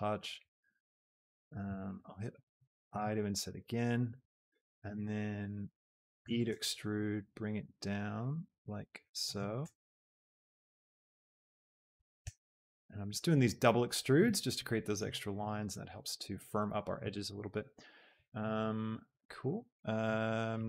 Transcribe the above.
touch. I'll hit I to inset again, and then E to extrude, bring it down like so. And I'm just doing these double extrudes just to create those extra lines. That helps to firm up our edges a little bit. Cool. Now